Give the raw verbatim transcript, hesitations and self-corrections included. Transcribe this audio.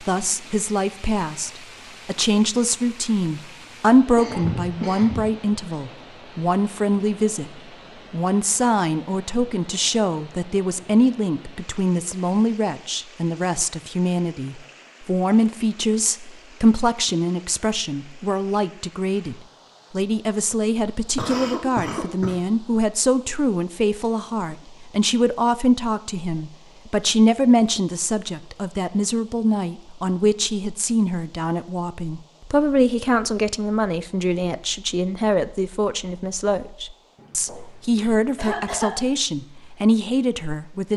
Thus his life passed, a changeless routine, unbroken by one bright interval, one friendly visit, one sign or token to show that there was any link between this lonely wretch and the rest of humanity. Form and features, complexion and expression were alike degraded. Lady Eversleigh had a particular regard for the man who had so true and faithful a heart, and she would often talk to him, but she never mentioned the subject of that miserable night on which he had seen her down at Wapping. Probably he counts on getting the money from Juliet should she inherit the fortune of Miss Loach. He heard of her exaltation, and he hated her with